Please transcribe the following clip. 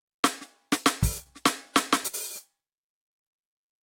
(no speech)